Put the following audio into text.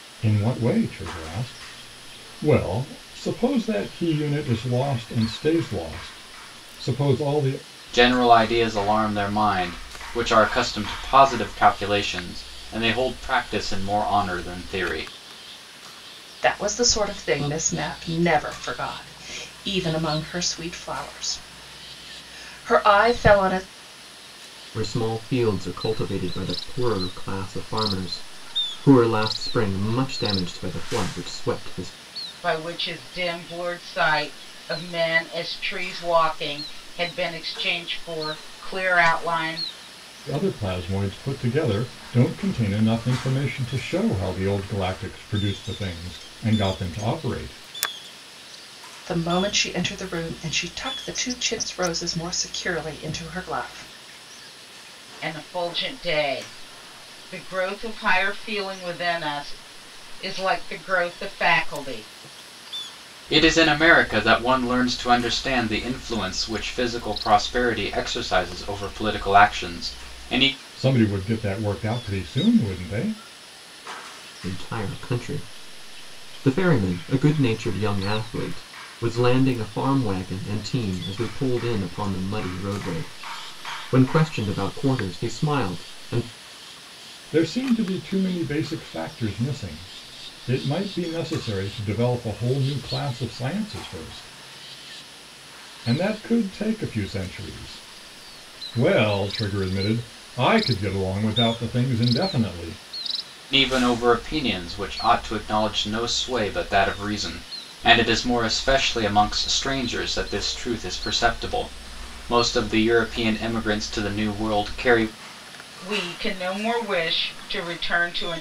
In what way? Trigger asked. Well, suppose that key unit is lost and stays lost. Suppose all the general ideas alarm their mind, which are accustomed to positive calculations, and they hold practice in more honor than theory. That was the sort of thing Miss Mapp never forgot, even among her sweet flowers. Her eye fell on it. Where small fields are cultivated by the poorer class of farmers, who were last spring much damaged by the flood which swept this. By which his dim, blurred sight of men as trees walking had been exchanged for clear outline. The other plasmoids put together don't contain enough information to show how the old galactics produced the things and got them to operate. The moment she entered the room, and she tucked the 2 chintz roses more securely into her glove. An effulgent day. The growth of higher feeling within us is like the growth of faculty. It is in America that one learns to understand the influence which physical prosperity exercises over political actions. And somebody would get that worked out pretty soon, wouldn't they? The entire country. The ferryman, a good-natured young athlete, was landing a farm wagon and team as we pulled in upon the muddy roadway. When questioned about quarters, he smiled and... There seem to be too many basic factors missing. It might be necessary to develop a whole new class of sciences first. And that could take a few centuries. Well, Trigger admitted, I could get along without the things indefinitely. Even over opinions which ought to acknowledge no sway but that of reason. And it is more especially amongst strangers that this truth is perceptible. Most of the European immigrants to the New World carry... We can no more wish to return to an